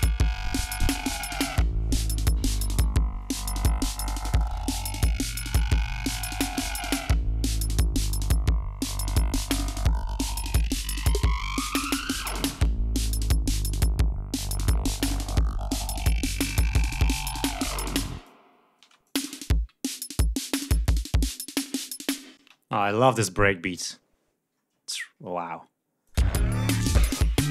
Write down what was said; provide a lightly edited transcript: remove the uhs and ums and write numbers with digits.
Oh, I love this breakbeat. Wow.